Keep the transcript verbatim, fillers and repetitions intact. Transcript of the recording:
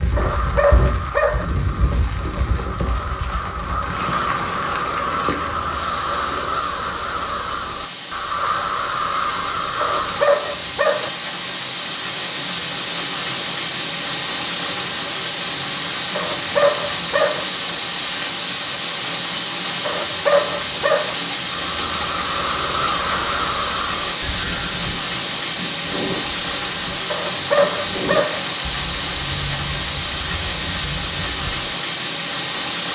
(no speech)